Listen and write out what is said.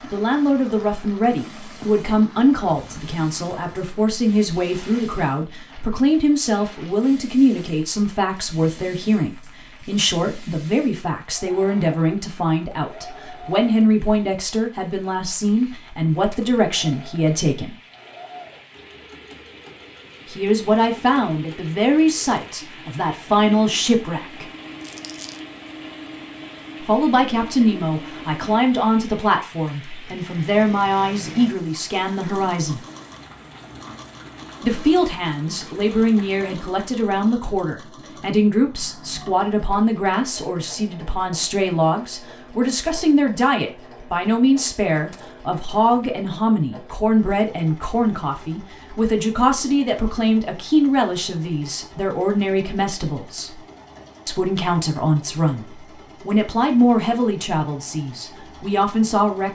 the landlord of the Rough and Ready, who had come uncalled to the council after forcing his way through the crowd, proclaimed himself willing to communicate some facts worth their hearing. In short, the very facts they were endeavouring to find out: when Henry Poindexter had been last seen, and what the direction he had taken. Here's what I found at the very site of that final shipwreck. Followed by Captain Nemo, I climbed onto the platform, and from there my eyes eagerly scanned the horizon. The field hands laboring near had collected around the quarter, and in groups, squatted upon the grass or seated upon stray logs, were discussing their diet, by no means spare, of hog and hominy, cornbread and corn coffee, with a jocosity that proclaimed a keen relish of these, their ordinary comestibles. This would encounter on its run. When it plied more heavily traveled seas, we often saw wrecks